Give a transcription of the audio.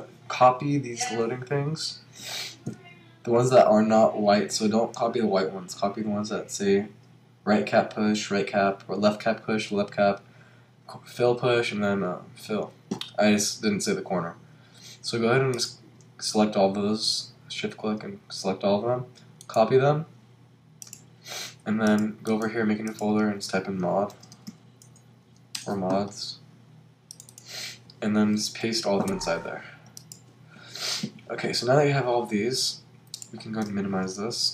copy these loading things. The ones that are not white, so don't copy the white ones. Copy the ones that say right cap push, right cap, or left cap push, left cap, fill push, and then fill. I just didn't say the corner. So go ahead and just select all of those, shift click and select all of them, copy them, and then go over here, make a new folder, and just type in mod, or mods, and then just paste all of them inside there. Okay, so now that you have all of these, we can go ahead and minimize this.